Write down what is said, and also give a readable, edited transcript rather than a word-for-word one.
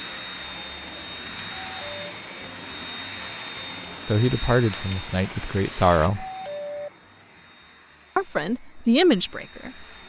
So he departed from this night with great sorrow. Our friend, the image breaker,